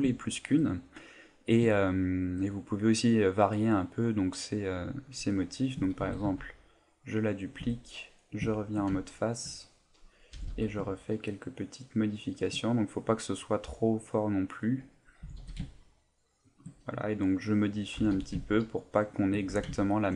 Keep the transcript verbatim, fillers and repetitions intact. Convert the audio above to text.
les plus qu'une. Et, euh, et vous pouvez aussi varier un peu donc ces, euh, ces motifs. Donc par exemple, je la duplique, je reviens en mode face, et je refais quelques petites modifications. Donc il ne faut pas que ce soit trop fort non plus. Voilà, et donc je modifie un petit peu pour pas qu'on ait exactement la